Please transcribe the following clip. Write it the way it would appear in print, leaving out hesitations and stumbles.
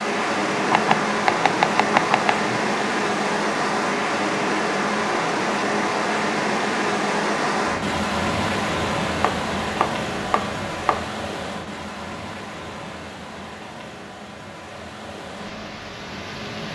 (no speech)